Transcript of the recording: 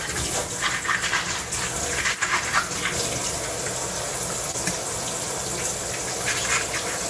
(no speech)